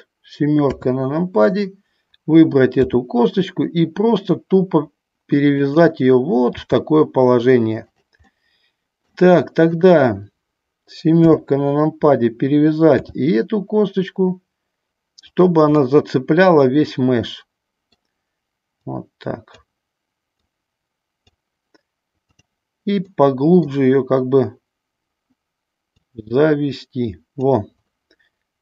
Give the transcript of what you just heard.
семерка на нампаде, выбрать эту косточку и просто тупо перевязать ее вот в такое положение. Так, тогда семерка на нампаде перевязать и эту косточку, чтобы она зацепляла весь меш. Вот так. И поглубже ее как бы завести. Во.